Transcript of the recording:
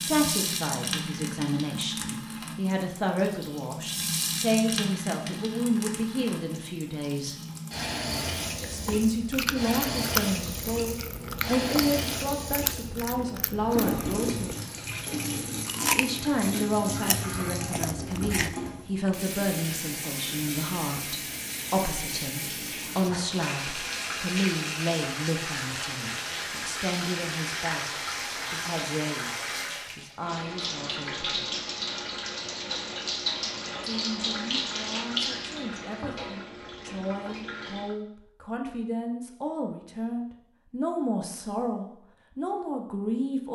Satisfied with his examination, he had a thorough good wash, saying to himself that the wound would be healed in a few days. Since he took the largest from the store, and Enid brought back supplies of flour and groceries. Each time Jerome fancied to recognize Camille, he felt a burning sensation in the heart. Opposite him, on the slab, Camille lay looking at him, extended on his back, his head raised, his eyes wide open. Everything. Joy, hope, confidence, all returned. No more sorrow, no more grief